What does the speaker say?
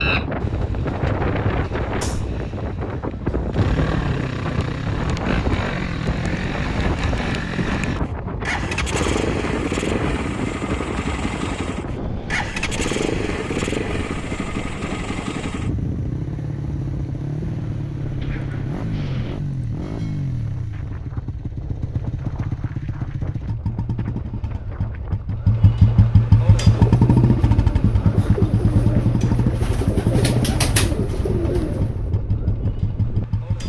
(no speech)